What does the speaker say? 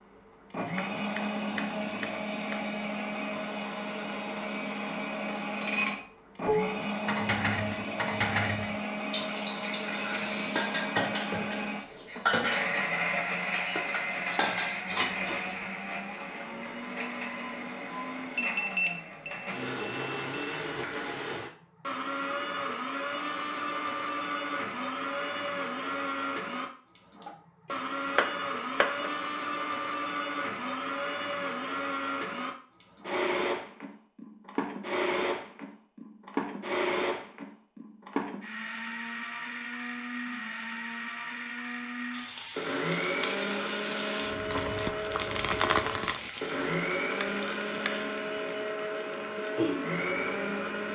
(no speech)